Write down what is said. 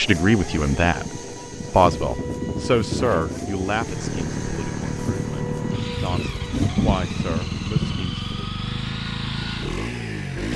should agree with you in that. Boswell. So, sir, you laugh at schemes of political improvement. Johnson. Why, sir, most schemes